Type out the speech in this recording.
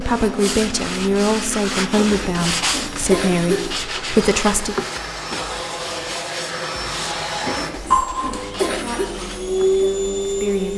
"Papa grew better and we were all safe and homeward bound," said Mary, with the trusted... experience.